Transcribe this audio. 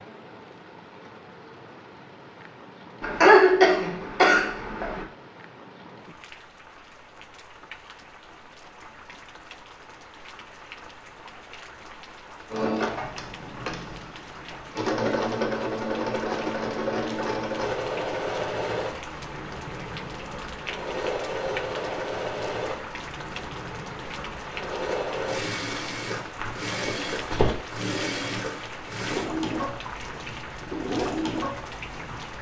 (no speech)